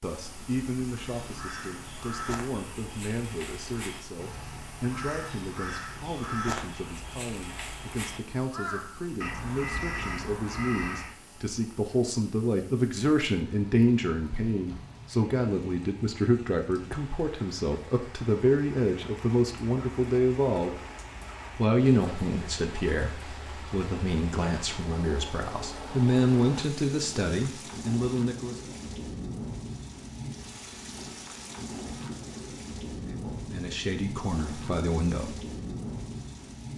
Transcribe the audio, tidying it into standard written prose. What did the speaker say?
us, even in the Shopis estate, does the warmth of manhood assert itself, and drive him against all the conditions of his calling, against the counsels of prudence and the restrictions of his means, to seek the wholesome delight of exertion in danger and pain. So gallantly did Mr. Hoopdriver comport himself up to the very edge of the most wonderful day of all. "Well, you know him," said Pierre, with a mean glance from under his brows. The man went into the study, and little Nicholas in a shady corner by the window.